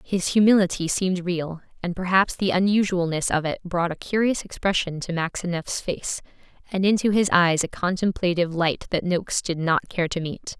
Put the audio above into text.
His humility seemed real, and perhaps the unusualness of it brought a curious expression to Maxineff's face, and into his eyes a contemplative light that Noakes did not care to meet.